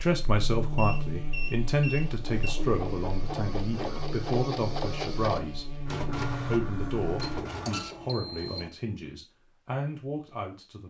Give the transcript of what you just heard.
dressed myself quietly, intending to take a stroll along the Tanganyika before the doctor should rise, opened the door, which creaked horribly on its hinges, and walked out to the